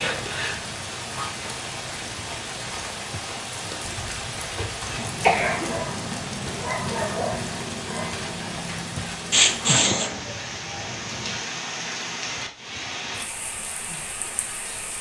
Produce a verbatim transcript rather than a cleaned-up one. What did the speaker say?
(no speech)